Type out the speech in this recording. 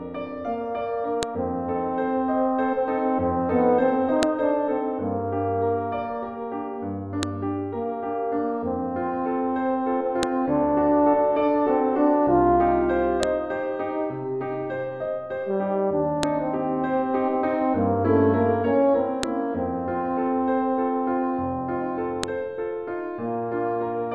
(no speech)